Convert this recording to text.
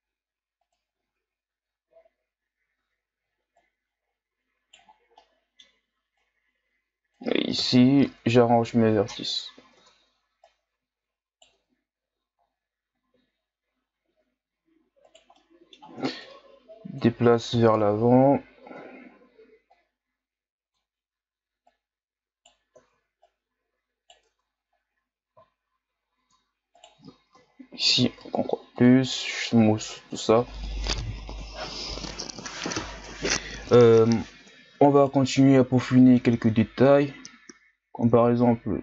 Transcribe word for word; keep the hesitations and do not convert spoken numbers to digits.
Et ici, j'arrange mes vertices. Déplace vers l'avant. Ici, encore plus, je mousse tout ça. Euh, on va continuer à peaufiner quelques détails, comme par exemple